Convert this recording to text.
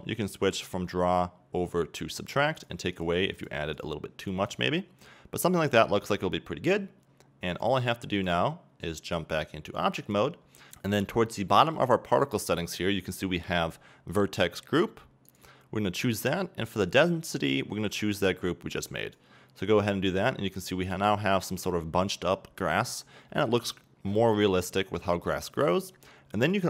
you can switch from draw over to subtract and take away if you added a little bit too much maybe. But something like that looks like it'll be pretty good. And all I have to do now is jump back into object mode. And then towards the bottom of our particle settings here, you can see we have vertex group. We're going to choose that. And for the density, we're going to choose that group we just made. So go ahead and do that. And you can see we now have some sort of bunched up grass. And it looks more realistic with how grass grows. And then you can